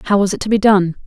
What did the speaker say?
How was it to be done?